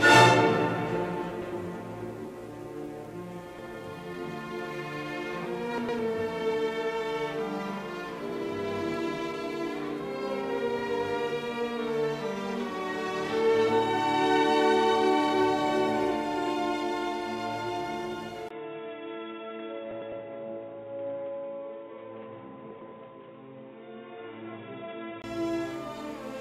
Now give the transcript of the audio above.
(no speech)